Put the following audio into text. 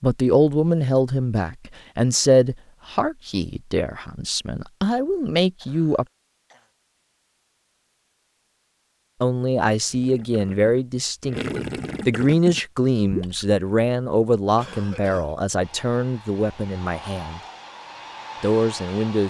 But the old woman held him back, and said, "Hark ye, dear huntsman, I will make you a only I see again very distinctly the greenish gleams that ran over lock and barrel as I turned the weapon in my hand. Doors and windows